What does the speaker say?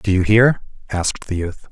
"Do you hear?" asked the youth.